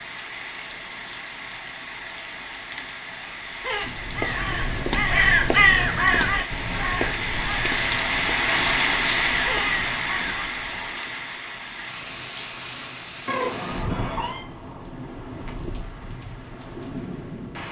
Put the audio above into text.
(no speech)